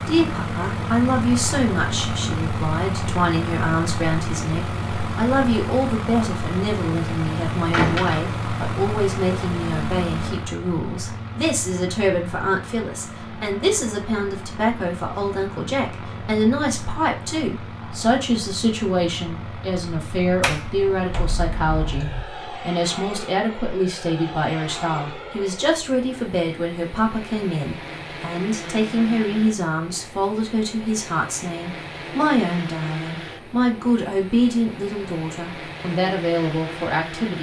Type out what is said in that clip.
"Dear Papa, I love you so much," she replied, twining her arms round his neck. "I love you all the better for never letting me have my own way, but always making me obey and keep to rules. This is a turban for Aunt Phyllis, and this is a pound of tobacco for old Uncle Jack, and a nice pipe too." Such is the situation as an affair of theoretical psychology, and as most adequately stated by Aristotle. He was just ready for bed when her papa came in, and, taking her in his arms, folded her to his heart, saying, "My own darling, my good, obedient little daughter," and that available for activity